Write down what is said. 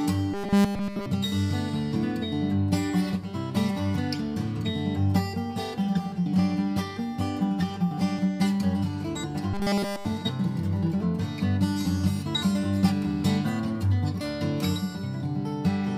(no speech)